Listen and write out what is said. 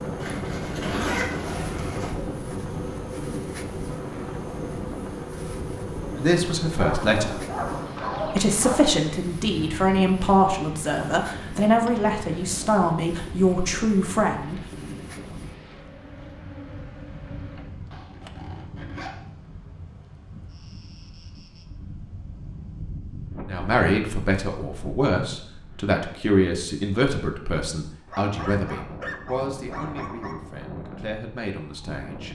This was her first letter. It is sufficient indeed for any impartial observer that in every letter you style me your true friend. Now married, for better or for worse, to that curious invertebrate person, Algy Weatherby, was the only real friend Claire had made on the stage.